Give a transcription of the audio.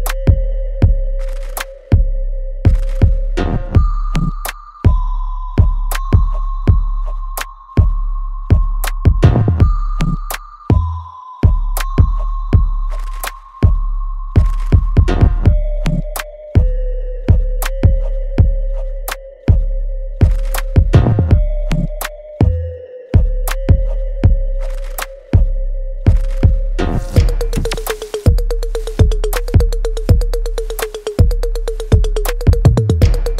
(no speech)